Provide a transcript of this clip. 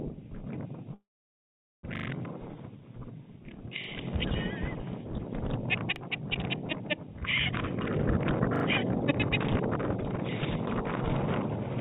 (no speech)